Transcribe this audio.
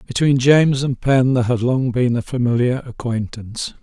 Between James and Pen there had long been a familiar acquaintance.